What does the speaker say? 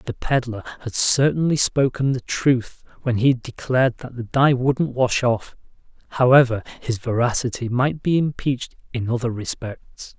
The peddler had certainly spoken the truth when he declared that the dye wouldn't wash off. However, his veracity might be impeached in other respects.